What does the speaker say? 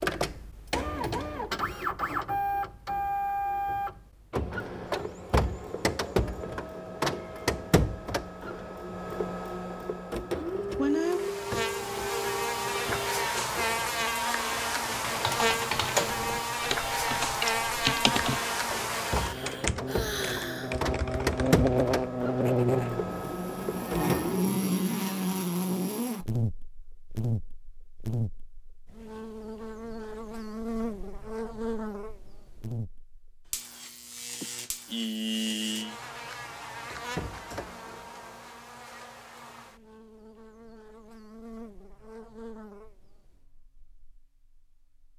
(no speech)